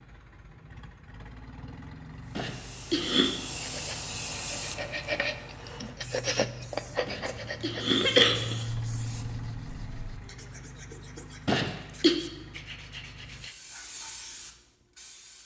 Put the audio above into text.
(no speech)